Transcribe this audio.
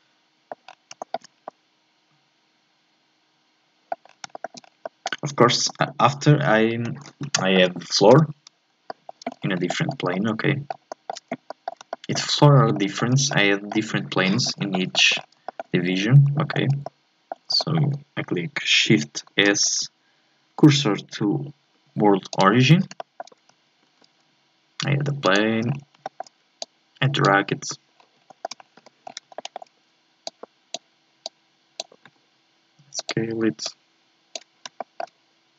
Of course, after I have the floor in a different plane. Okay, it's floral difference. I have different planes in each division. Okay, so I click Shift S, cursor to world origin. I have the plane, I drag it. Scale it.